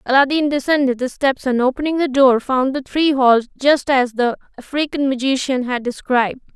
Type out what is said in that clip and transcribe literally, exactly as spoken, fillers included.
Aladdin descended the steps and, opening the door, found the tree halt just as the African magician had described.